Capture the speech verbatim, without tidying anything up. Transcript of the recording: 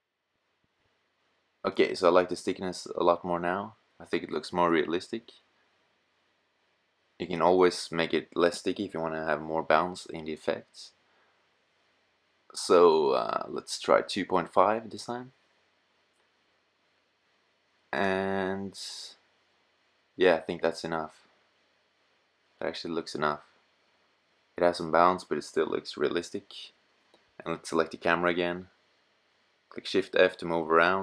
Okay, so I like the stickiness a lot more now. I think it looks more realistic. You can always make it less sticky if you want to have more bounce in the effects. So uh, let's try two point five this time. And yeah, I think that's enough. That actually looks enough. It has some bounce, but it still looks realistic. And let's select the camera again. Click Shift F to move around.